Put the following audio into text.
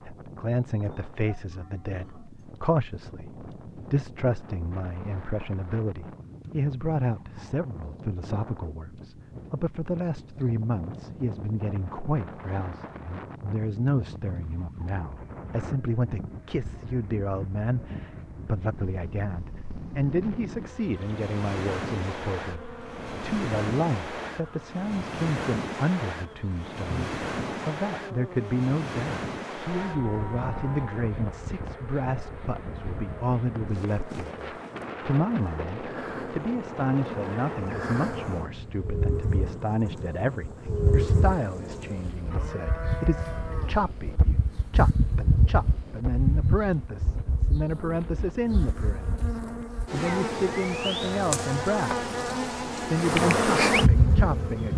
glancing at the faces of the dead, cautiously, distrusting my impressionability. He has brought out several philosophical works, but for the last 3 months he has been getting quite drowsy. There is no stirring him up now. I simply want to kiss you, dear old man, but luckily I can't. And didn't he succeed in getting my works in his portrait? To the life, except the sounds came from under the tombstone. Of that there could be no doubt. Here you will rot in the grave, and 6 brass buttons will be all that will be left of you. To my mind, to be astonished at nothing is much more stupid than to be astonished at everything. Your style is changing, he said. It is choppy. You chop, and then a parenthesis, and then a parenthesis in the parenthesis. And then you stick in something else, and brass. Then you begin chopping again.